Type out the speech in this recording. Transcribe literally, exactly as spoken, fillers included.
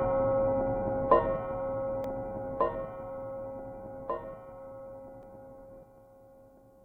(no speech)